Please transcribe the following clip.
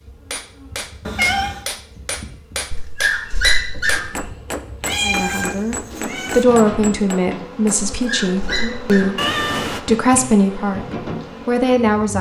The door opened to admit Mrs. Peachy to Crespigny Park, where they had now resided.